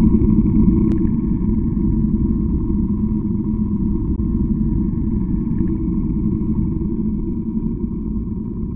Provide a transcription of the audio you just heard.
(no speech)